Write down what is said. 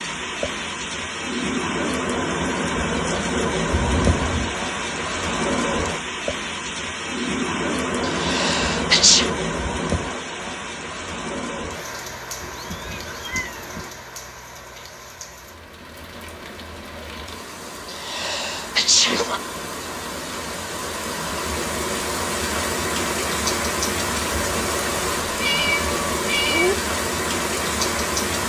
(no speech)